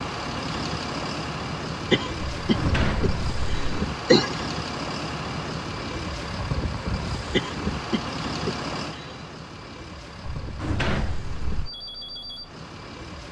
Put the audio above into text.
(no speech)